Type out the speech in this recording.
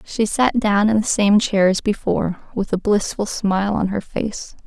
She sat down in the same chair as before, with a blissful smile on her face.